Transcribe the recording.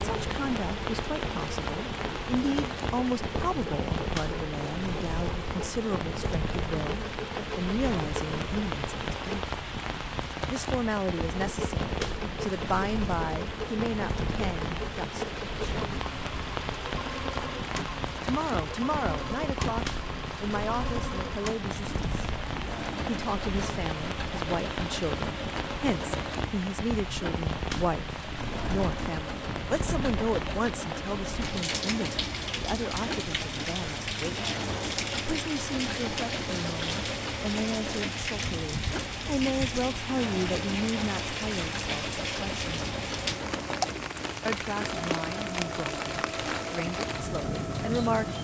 Such conduct was quite possible, indeed almost probable on the part of a man endowed with considerable strength of will, and realizing the imminence of his belief. This formality is necessary, so that by and by he may not pretend just to show it. Tomorrow, 9 o'clock, in my office in the Palais de Justice. He talked of his family, his wife and children. Hence, he has neither children, wife, nor family. Let someone go at once and tell the superintendent. The other occupants of the van must wait. The prisoner seemed to reflect for a moment, and then answered sulkily, "I may as well tell you that you need not trouble yourself to question me." A glass of wine had been brought him. He drained it slowly, and remarked,